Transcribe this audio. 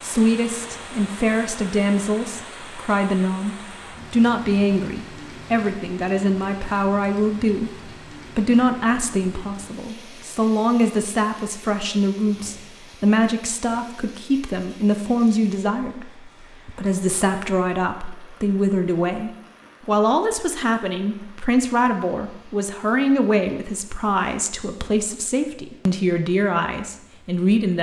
"Sweetest and fairest of damsels," cried the gnome, "do not be angry. Everything that is in my power I will do. But do not ask the impossible. So long as the sap was fresh in the roots, the magic stuff could keep them in the forms you desired. But as the sap dried up, they withered away." While all this was happening, Prince Ratibor was hurrying away with his prize to a place of safety. "Into your dear eyes, and read in them